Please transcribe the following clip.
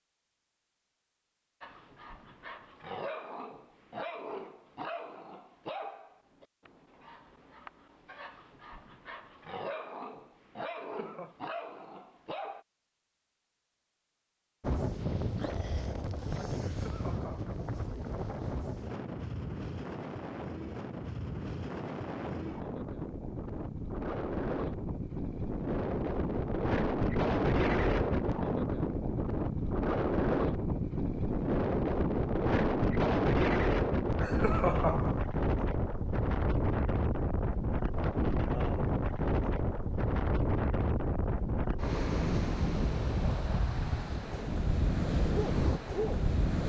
(no speech)